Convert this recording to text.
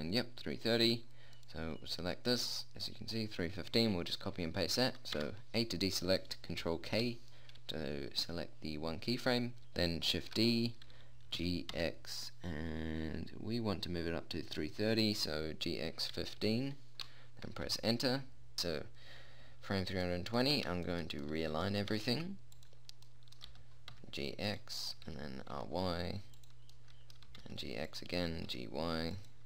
And yep, 330. So we'll select this, as you can see, 315, we'll just copy and paste that. So A to deselect, Control K to select the one keyframe, then Shift D, GX, and we want to move it up to 330, so GX15, then press enter. So frame 320, I'm going to realign everything, GX, and then RY, and GX again, GY,